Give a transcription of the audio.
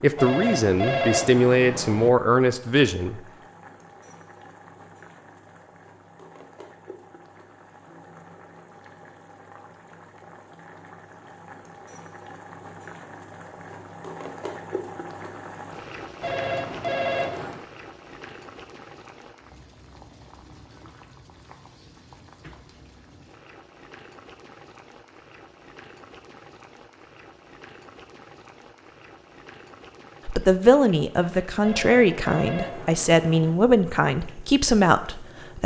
If the reason be stimulated to more earnest vision, but the villainy of the contrary kind, I said, meaning womankind, keeps him out.